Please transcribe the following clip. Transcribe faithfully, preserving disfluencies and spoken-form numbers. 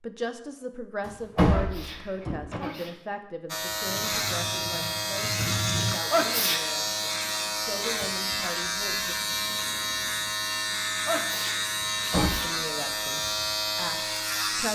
But just as the Progressive Party's protest had been effective in securing progressive legislation without winning the election, so the Women's Party hoped that in the election. Act